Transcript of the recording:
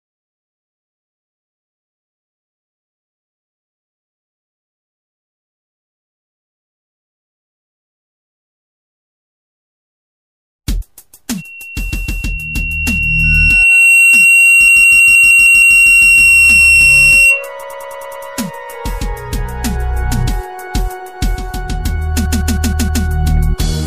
(no speech)